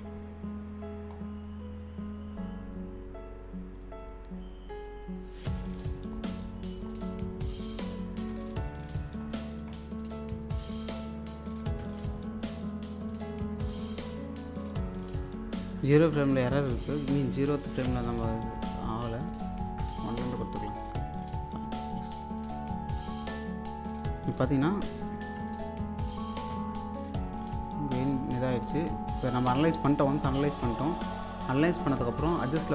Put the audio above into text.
Zero ஃப்ரேமில் error இருக்குது, மீன் 0th ஃப்ரேமில் நம்ம ஆகலை. 1 கொடுத்துக்கலாம். இப்போ பார்த்தீங்கன்னா கெயின் இதாகிடுச்சு. இப்போ நம்ம அனலைஸ் பண்ணிட்டோம். அனலைஸ் பண்ணதுக்கப்புறம் அட்ஜஸ்ட்டில்